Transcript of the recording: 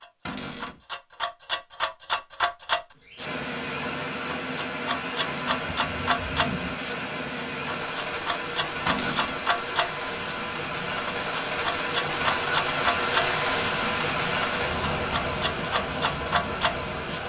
(no speech)